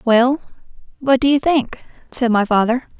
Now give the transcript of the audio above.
"Well, what do you think?" said my father.